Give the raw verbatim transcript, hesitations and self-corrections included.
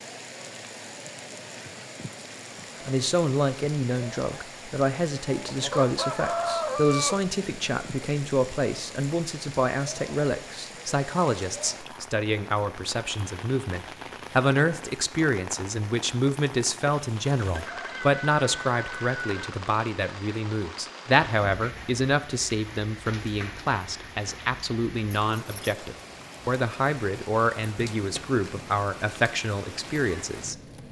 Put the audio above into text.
and is so unlike any known drug that I hesitate to describe its effects. There was a scientific chap who came to our place and wanted to buy Aztec relics. Psychologists, studying our perceptions of movement, have unearthed experiences in which movement is felt in general, but not ascribed correctly to the body that really moves. That, however, is enough to save them from being classed as absolutely non-objective, or the hybrid or ambiguous group of our affectional experiences.